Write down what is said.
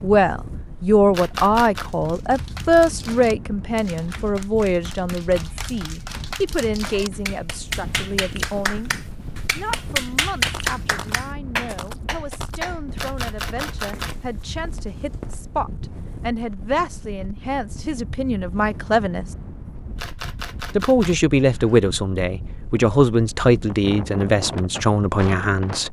Well, you're what I call a first-rate companion for a voyage down the Red Sea, he put in, gazing abstractedly at the awning. Not for months after did I know how a stone thrown at a venture had chanced to hit the spot, and had vastly enhanced his opinion of my cleverness. Suppose you should be left a widow some day, with your husband's title deeds and investments thrown upon your hands.